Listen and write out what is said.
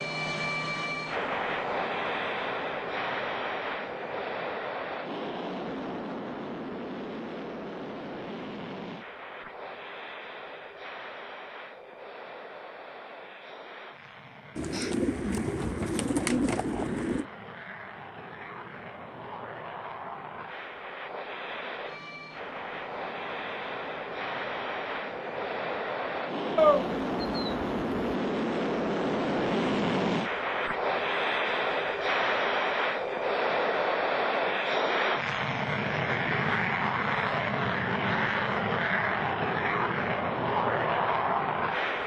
(no speech)